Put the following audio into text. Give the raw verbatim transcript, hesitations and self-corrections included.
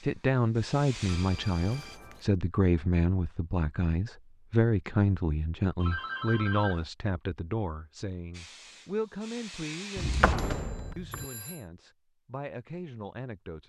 "Sit down beside me, my child," said the grave man with the black eyes, very kindly and gently. Lady Knollys tapped at the door, saying, "Will come in, please," and used to enhance, by occasional anecdotes